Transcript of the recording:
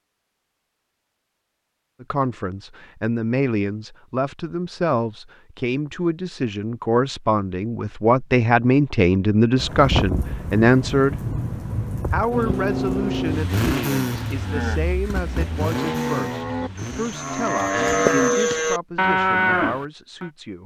The conference and the Melians, left to themselves, came to a decision corresponding with what they had maintained in the discussion, and answered, "Our resolution at meetings is the same as it was at first. First tell us if this proposition of ours suits you."